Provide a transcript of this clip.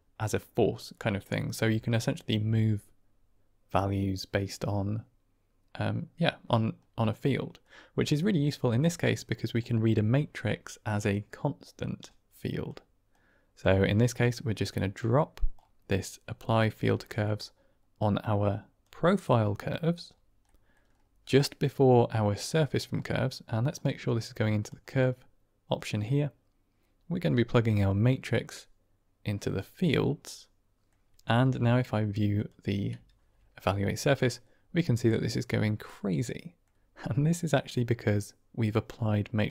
as a force kind of thing. So you can essentially move values based on on a field, which is really useful in this case because we can read a matrix as a constant field. So in this case, we're just going to drop this apply field to curves on our profile curves just before our surface from curves. And let's make sure this is going into the curve option here. We're going to be plugging our matrix into the fields. And now if I view the evaluate surface, we can see that this is going crazy. And this is actually because we've applied matrix